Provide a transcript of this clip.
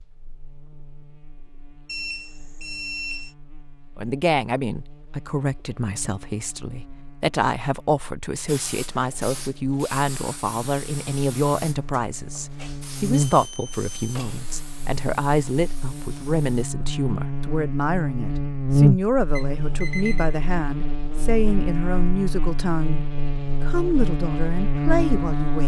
And the gang, I mean. I corrected myself hastily. That I have offered to associate myself with you and your father in any of your enterprises. She was thoughtful for a few moments, and her eyes lit up with reminiscent humor. We're admiring it. Signora Vallejo took me by the hand, saying in her own musical tongue, "Come, little daughter, and play while you wait."